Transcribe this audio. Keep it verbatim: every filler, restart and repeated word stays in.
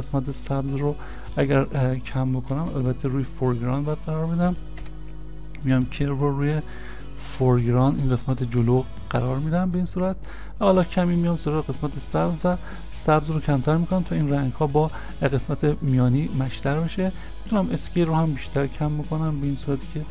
قسمت سبز رو اگر کم بکنم البته روی فورگراند باید قرار بدم. میام کرو رو روی فورگراند این قسمت جلو قرار میدم به این صورت. حالا کمی میام سراغ قسمت سبز و سبز رو کمتر میکنم تا این رنگ ها با قسمت میانی مشتر بشه. میتونم اسکیل رو هم بیشتر کم بکنم به این صورتی که